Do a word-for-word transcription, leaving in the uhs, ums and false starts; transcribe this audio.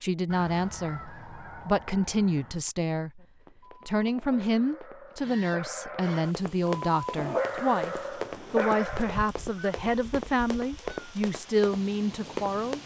She did not answer, but continued to stare, turning from him to the nurse and then to the old doctor. "Wife, the wife perhaps of the head of the family, you still mean to quarrel?"